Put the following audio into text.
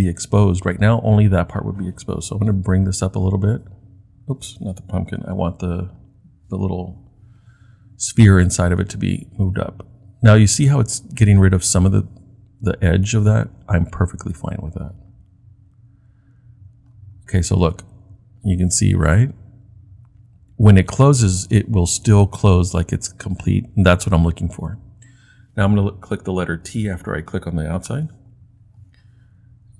be exposed. Right now, only that part would be exposed. So I'm going to bring this up a little bit. Oops, not the pumpkin. I want the little sphere inside of it to be moved up. Now you see how it's getting rid of some of the edge of that? I'm perfectly fine with that. Okay, so look, you can see, right? When it closes, it will still close like it's complete. And that's what I'm looking for. Now I'm going to click the letter T after I click on the outside.